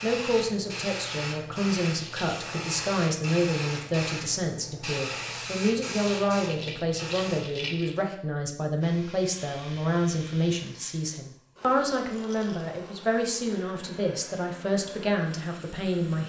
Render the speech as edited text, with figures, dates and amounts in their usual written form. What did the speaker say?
No coarseness of texture nor clumsiness of cut could disguise the nobleman of 30 descents, it appeared, for immediately on arriving at the place of rendezvous he was recognised by the men placed there on Morin's information to seize him. As far as I can remember, it was very soon after this that I first began to have the pain in my